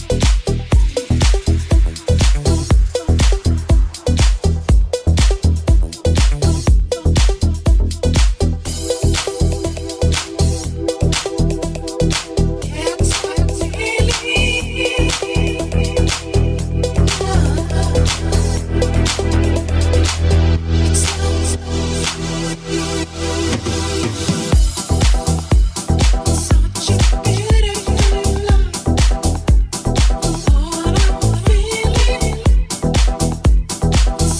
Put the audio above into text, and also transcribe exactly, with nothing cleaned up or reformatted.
(no speech)